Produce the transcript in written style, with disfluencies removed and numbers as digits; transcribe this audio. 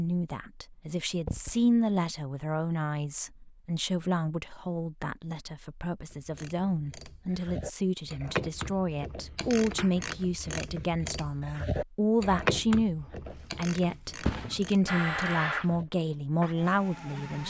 knew that, as if she had seen the letter with her own eyes, and Chauvelin would hold that letter for purposes of his own, until it suited him to destroy it, or to make use of it against Armand. All that she knew, and yet she continued to laugh more gaily, more loudly than